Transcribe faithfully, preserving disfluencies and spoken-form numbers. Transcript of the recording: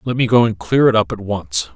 Let me go and clear it up at once.